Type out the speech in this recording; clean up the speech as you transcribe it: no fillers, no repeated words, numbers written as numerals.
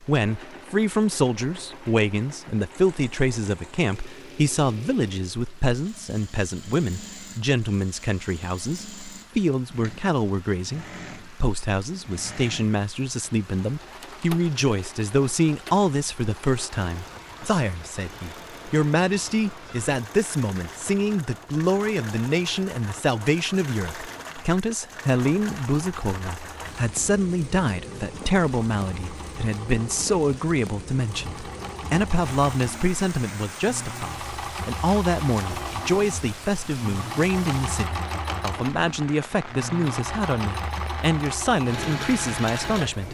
when, free from soldiers, wagons, and the filthy traces of a camp, he saw villages with peasants and peasant women, gentlemen's country houses, fields where cattle were grazing, post houses with station masters asleep in them. He rejoiced as though seeing all this for the first time. "Sire," said he, "your Majesty is at this moment singing the glory of the nation and the salvation of Europe." Countess Helene Bezukhova had suddenly died of that terrible malady it had been so agreeable to mention. Anna Pavlovna's presentiment was justified, and all that morning a joyously festive mood reigned in the city. I'll imagine the effect this news has had on you, and your silence increases my astonishment.